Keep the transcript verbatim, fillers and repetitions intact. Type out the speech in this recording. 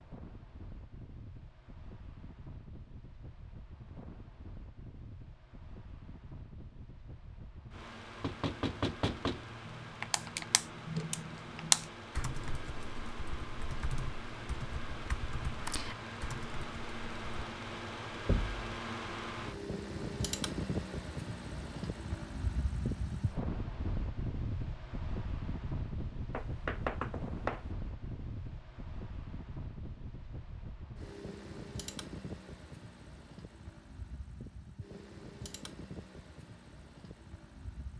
(no speech)